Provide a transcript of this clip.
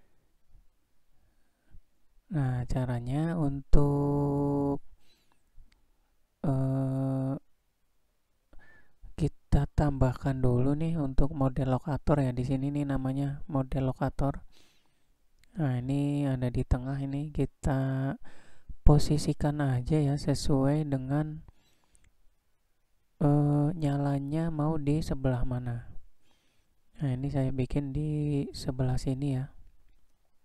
Nah, caranya untuk kita tambahkan dulu nih untuk model lokator ya. Di sini nih namanya model lokator. Nah, ini ada di tengah, ini kita posisikan aja ya sesuai dengan nyalanya mau di sebelah mana. Nah, ini saya bikin di sebelah sini ya.